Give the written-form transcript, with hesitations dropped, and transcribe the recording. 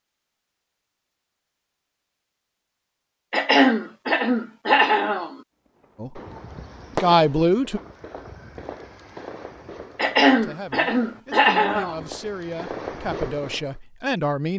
Sky blue to heaven. It's the morning of Syria, Cappadocia, and Armenia.